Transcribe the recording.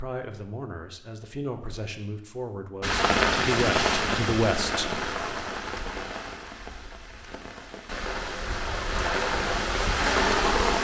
cry of the mourners as the funeral procession moved forward was, "To the west."